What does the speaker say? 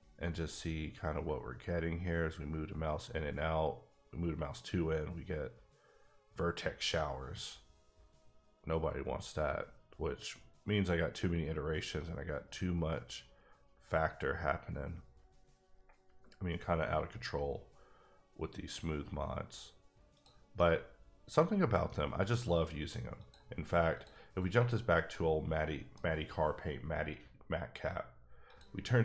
and just see kind of what we're getting here as we move the mouse in and out. We move the mouse 2 in, we get vertex showers. Nobody wants that, which means I got too many iterations and I got too much factor happening. I mean, kind of out of control with these smooth mods, but something about them, I just love using them. In fact, if we jump this back to old Matty Car Paint, Matty Matt Cap, we turn